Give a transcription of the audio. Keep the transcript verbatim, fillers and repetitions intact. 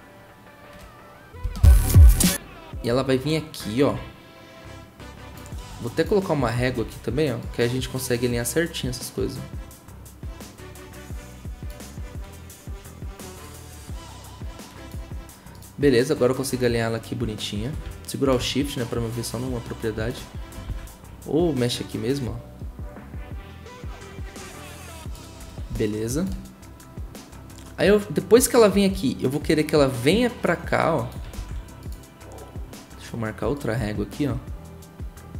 E ela vai vir aqui, ó. Vou até colocar uma régua aqui também, ó, que a gente consegue alinhar certinho essas coisas. Beleza, agora eu consigo alinhar ela aqui bonitinha. Segurar o shift, né, para não ver só numa propriedade. Ou mexe aqui mesmo, ó. Beleza. Aí eu, depois que ela vem aqui, eu vou querer que ela venha pra cá, ó. Deixa eu marcar outra régua aqui, ó.